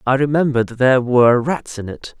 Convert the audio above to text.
I remembered there were rats in it.